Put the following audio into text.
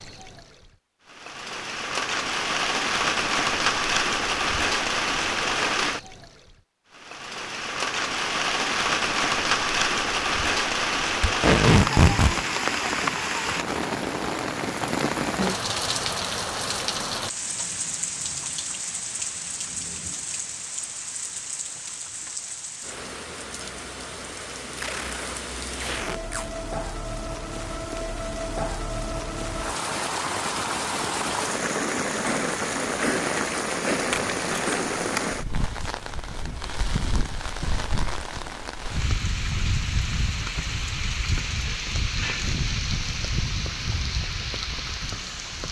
(no speech)